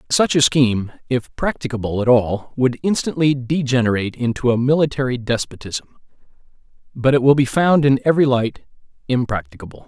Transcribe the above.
Such a scheme, if practicable at all, would instantly degenerate into a military despotism. But it will be found in every light impracticable.